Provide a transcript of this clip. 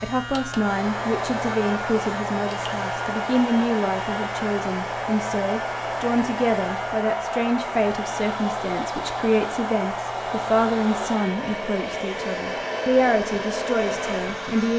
At 9:30, Richard Devine quitted his mother's house to begin the new life he had chosen, and so, drawn together by that strange fate of circumstance which creates events, the father and son approached each other. Reality destroys terror, and the